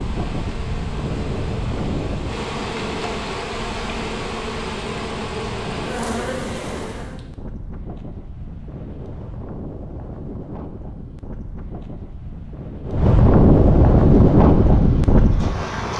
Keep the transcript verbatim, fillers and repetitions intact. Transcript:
(no speech)